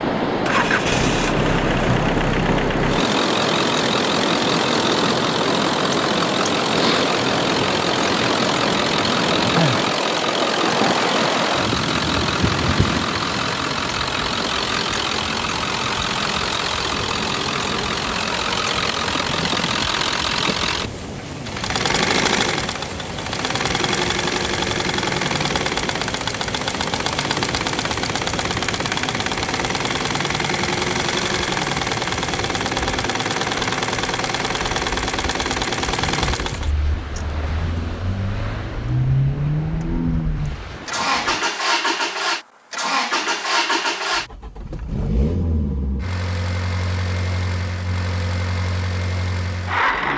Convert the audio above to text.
(no speech)